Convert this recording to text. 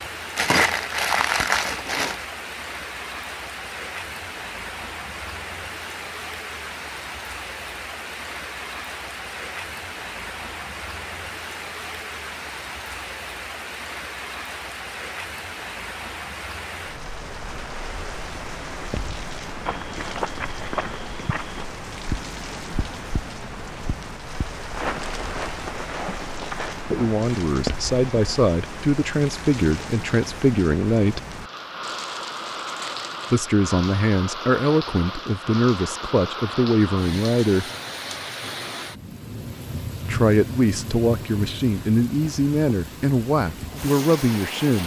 Wanderers side by side through the transfigured and transfiguring night. Blisters on the hands are eloquent of the nervous clutch of the wavering rider. Try at least to lock your machine in an easy manner, and whack, you are rubbing your shins.